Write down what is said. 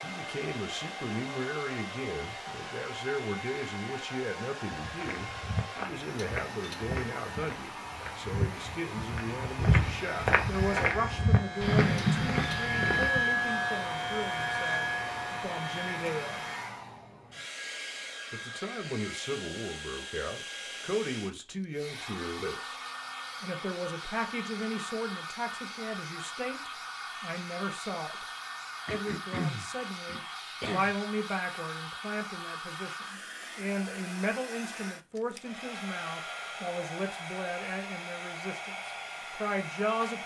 He became a supernumerary again, and as there were days in which he had nothing to do, he was in the habit of going out hunting, selling the skins of the animals he shot. There was a rush from the door, and 2, 3, 4 leaping forms threw themselves upon Jimmie Dale. At the time when the Civil War broke out, Cody was too young to enlist. And if there was a package of any sort in a taxicab, as you state, I never saw it. It was drawn suddenly, violently backward, and clamped in that position, and a metal instrument forced into his mouth while his lips bled in their resistance. Cried jaws